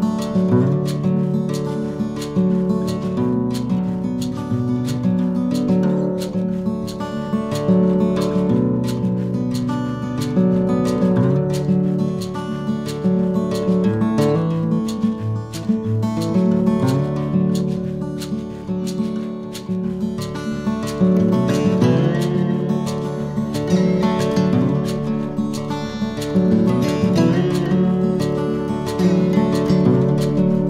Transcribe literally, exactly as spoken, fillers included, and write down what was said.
(no speech)